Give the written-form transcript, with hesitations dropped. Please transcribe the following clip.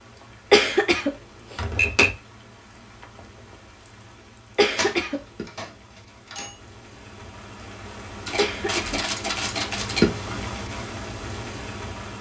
(no speech)